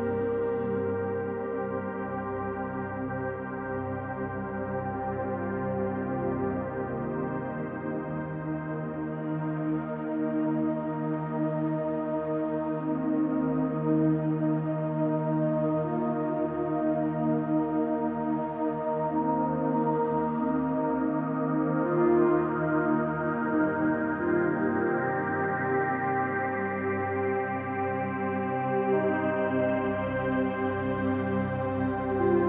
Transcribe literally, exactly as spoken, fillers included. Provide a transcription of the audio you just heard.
(no speech)